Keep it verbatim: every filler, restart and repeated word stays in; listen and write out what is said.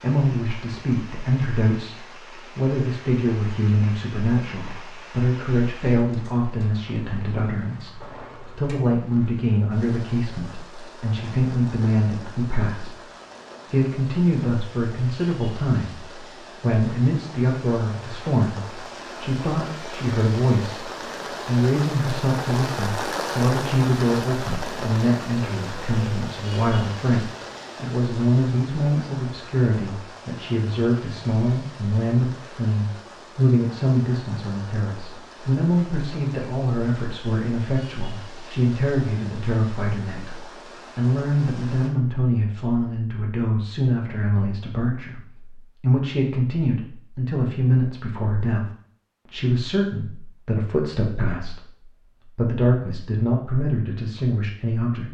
Emily wished to speak, to end her doubts whether this figure were human or supernatural, but her courage failed as often as she attempted utterance, till the light moved again under the casement, and she faintly demanded who passed. It had continued thus for a considerable time, when, amidst the uproar of the storm, she thought she heard a voice, and raising herself to listen, saw the chamber door open, and Annette enter with countenance of wild affright. It was in one of these moments of obscurity that she observed a small and lambent flame moving at some distance on the terrace. When Emily perceived that all her efforts were ineffectual, she interrogated the terrified Annette, and learned that Madame Montoni had fallen into a doze soon after Emily's departure, in which she had continued until a few minutes before her death. She was certain that a footstep passed, but the darkness did not permit her to distinguish any object.